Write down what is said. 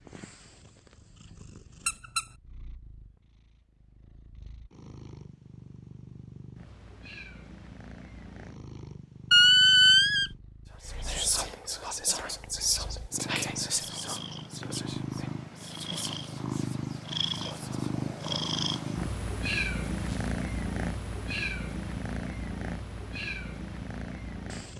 (no speech)